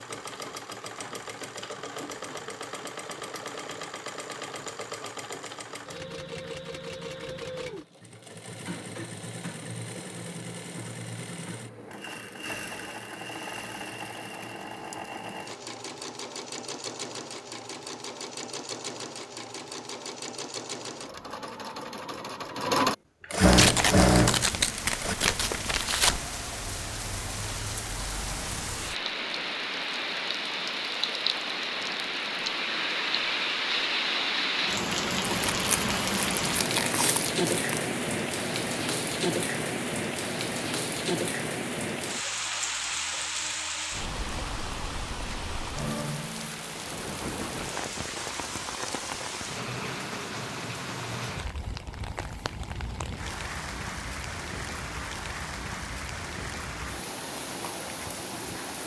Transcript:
(no speech)